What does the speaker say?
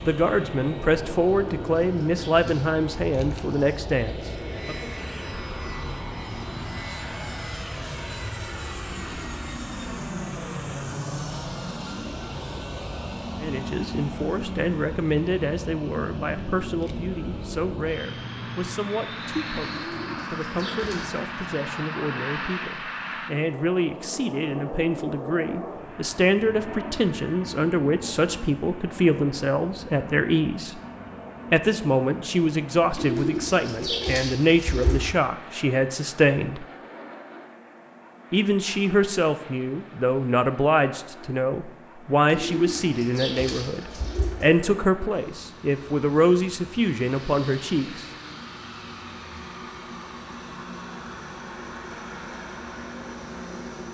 The guardsman pressed forward to claim Miss Liebenheim's hand for the next dance. Advantages enforced and recommended as they were by a personal beauty so rare was somewhat too potent for the comfort and self-possession of ordinary people, and really exceeded in a painful degree the standard of pretensions under which such people could feel themselves at their ease. At this moment she was exhausted with excitement and the nature of the shock she had sustained. Even she herself knew, though not obliged to know, why she was seated in that neighborhood, and took her place, if with a rosy suffusion upon her cheeks.